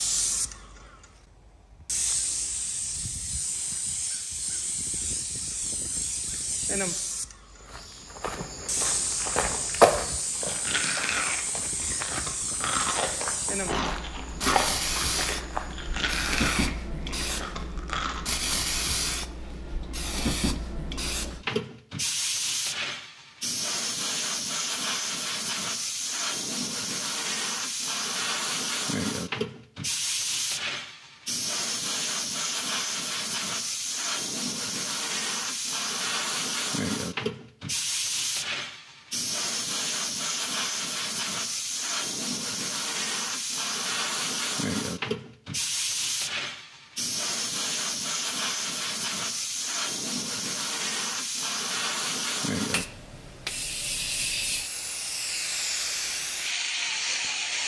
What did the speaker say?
(no speech)